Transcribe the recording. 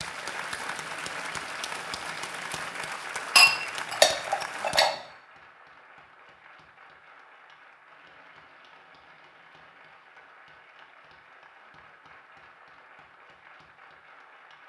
(no speech)